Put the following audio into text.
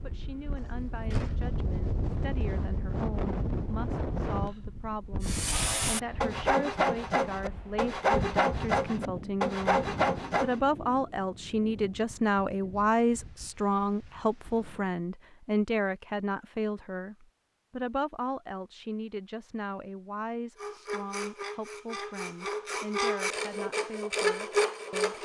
but she knew an unbiased judgment, steadier than her own, must solve the problem, and that her surest way to Garth lay through the doctor's consulting room. But above all else, she needed just now a wise, strong, helpful friend, and Derek had not failed her. But above all else, she needed just now a wise, strong, helpful friend, and Derek had not failed her.